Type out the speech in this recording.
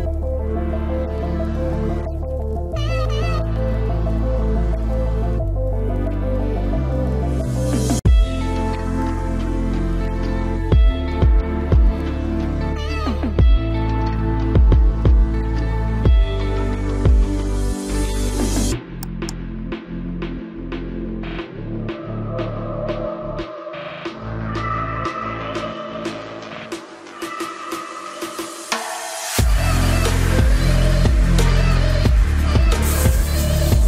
(no speech)